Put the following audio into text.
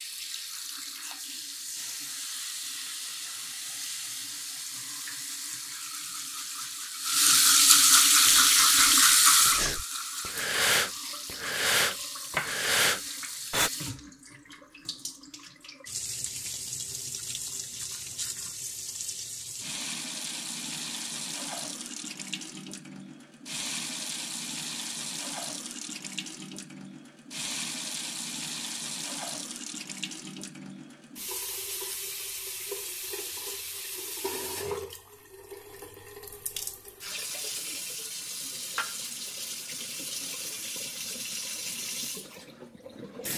(no speech)